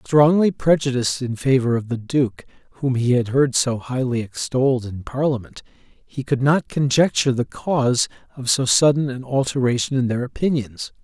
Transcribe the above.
strongly prejudiced in favor of the Duke, whom he had heard so highly extolled in Parliament, he could not conjecture the cause of so sudden an alteration in their opinions.